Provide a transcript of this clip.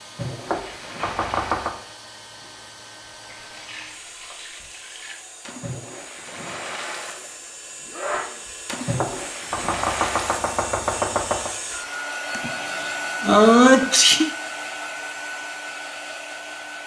(no speech)